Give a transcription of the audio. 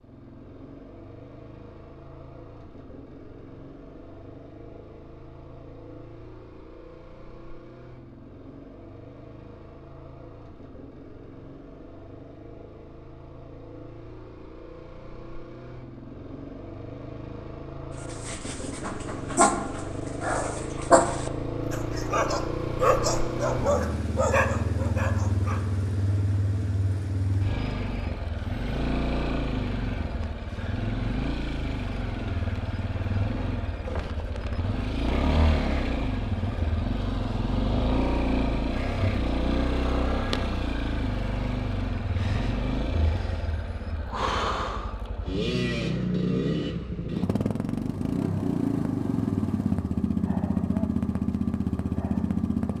(no speech)